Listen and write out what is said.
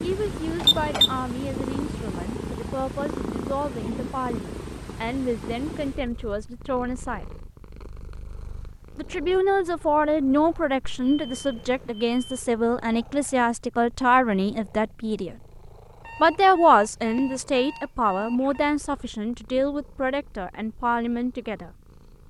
He was used by the army as an instrument for the purpose of dissolving the parliament, and was then contemptuously thrown aside. The tribunals afforded no protection to the subject against the civil and ecclesiastical tyranny of that period. But there was in the state a power more than sufficient to deal with protector and parliament together.